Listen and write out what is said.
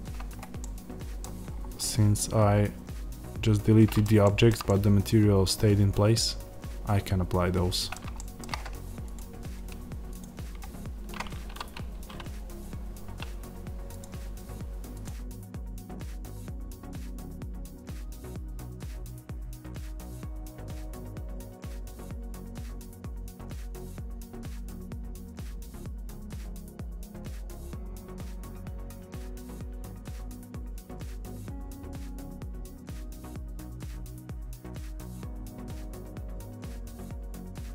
Since I just deleted the objects but the material stayed in place, I can apply those.